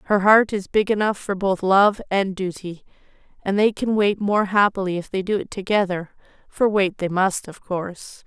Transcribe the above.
Her heart is big enough for both love and duty, and they can wait more happily if they do it together, for wait they must, of course.